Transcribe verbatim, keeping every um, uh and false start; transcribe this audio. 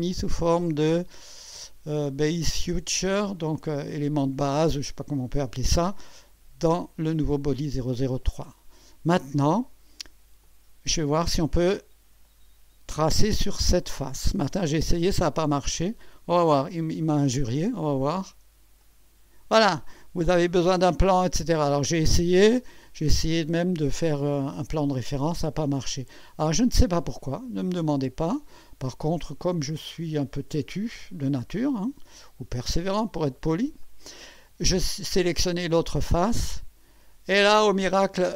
mis sous forme de euh, base future, donc euh, élément de base, je ne sais pas comment on peut appeler ça, dans le nouveau body zéro zéro trois. Maintenant, je vais voir si on peut tracer sur cette face. Ce matin, j'ai essayé, ça n'a pas marché. On va voir, il, il m'a injurié, on va voir. Voilà, vous avez besoin d'un plan, et cetera. Alors j'ai essayé, j'ai essayé même de faire un plan de référence, ça n'a pas marché. Alors je ne sais pas pourquoi, ne me demandez pas. Par contre, comme je suis un peu têtu de nature, hein, ou persévérant pour être poli, je sélectionnais l'autre face. Et là, au miracle,